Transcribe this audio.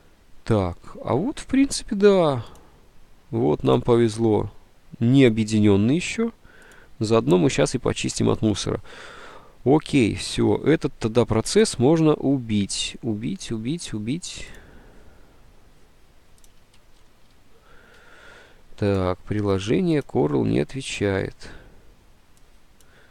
Так, а вот в принципе да. Вот нам повезло. Не объединенный еще. Заодно мы сейчас и почистим от мусора. Окей, все. Этот тогда процесс можно убить. Убить. Так, приложение Coral не отвечает.